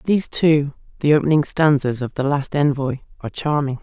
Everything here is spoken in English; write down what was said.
These two, the opening stanzas of The Last Envoy, are charming.